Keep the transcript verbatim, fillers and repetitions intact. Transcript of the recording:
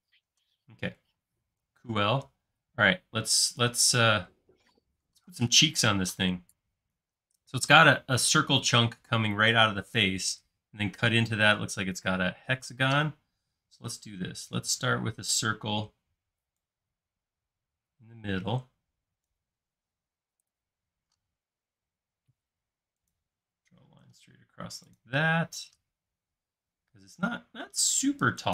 Okay. Cool. All right. Let's let's uh, put some cheeks on this thing. So it's got a, a circle chunk coming right out of the face, and then cut into that. It looks like it's got a hexagon. So let's do this. Let's start with a circle in the middle. Draw a line straight across like that, because it's not not super tall.